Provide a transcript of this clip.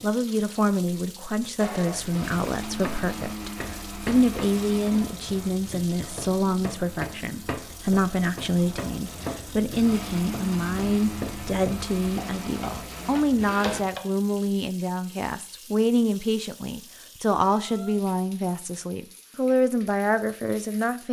Love of uniformity would quench the thirst when the outlets were perfect, even if alien achievements in this so long as perfection had not been actually attained, would indicate a mind dead to the ideal. Only Nod sat gloomily and downcast, waiting impatiently till all should be lying fast asleep. Scholars and biographers have not